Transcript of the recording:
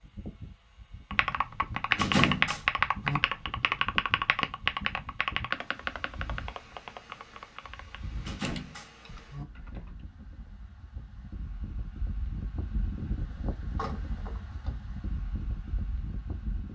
(no speech)